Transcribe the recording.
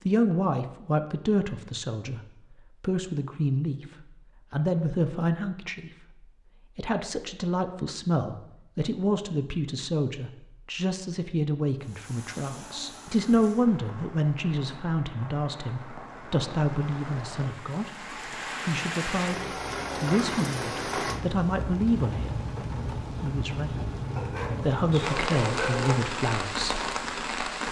The young wife wiped the dirt off the soldier, first with a green leaf, and then with her fine handkerchief. It had such a delightful smell that it was to the pewter soldier just as if he had awakened from a trance. It is no wonder that when Jesus found him and asked him, "Dost thou believe in the Son of God?" he should reply, "Who is he, Lord, that I might believe on him?" He was right. There hung a bouquet of withered flowers.